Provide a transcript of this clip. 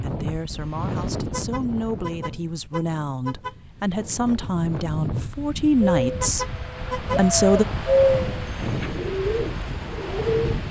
and there Sir Marhaus did so nobly that he was renowned, and had sometime down 40 knights, and so the